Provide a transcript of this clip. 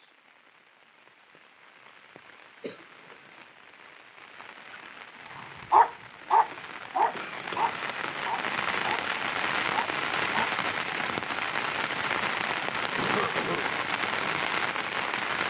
(no speech)